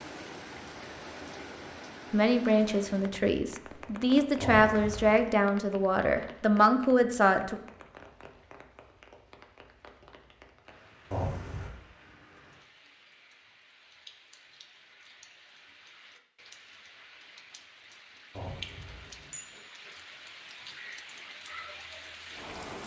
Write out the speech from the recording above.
many branches from the trees. These the travelers dragged down to the water. The monk who had sought to